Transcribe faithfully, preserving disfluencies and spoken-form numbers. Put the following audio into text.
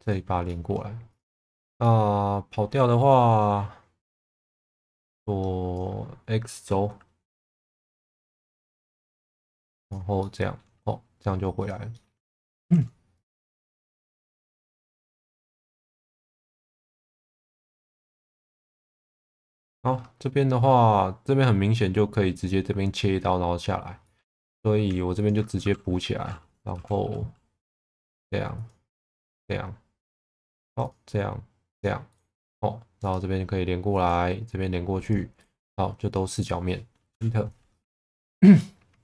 这里把它连过来。那跑掉的话，做 X 轴，然后这样，哦，这样就回来了。嗯。好，这边的话，这边很明显就可以直接这边切一刀，然后下来，所以我这边就直接补起来，然后这样，这样，好，这样，这样，哦，然后这边可以连过来，这边连过去，好，就都四角面 ，Enter。